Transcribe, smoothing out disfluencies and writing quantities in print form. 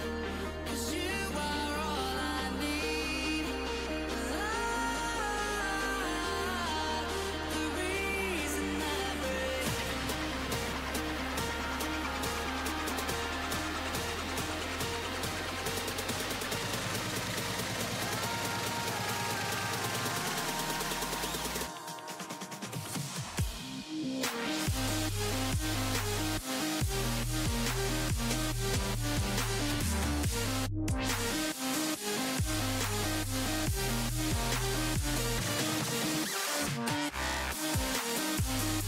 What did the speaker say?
(no speech)